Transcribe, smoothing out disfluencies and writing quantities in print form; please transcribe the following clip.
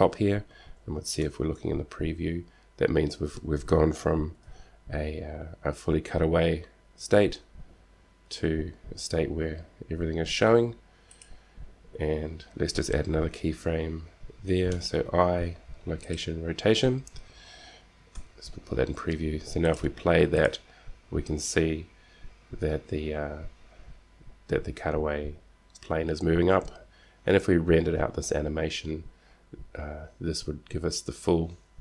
top here, and let's see if we're looking in the preview. That means we've gone from a fully cut away state to a state where everything is showing. And let's just add another keyframe there. So I, location, rotation. Let's put that in preview. So now if we play that, we can see that the cutaway plane is moving up. And if we rendered out this animation, this would give us the full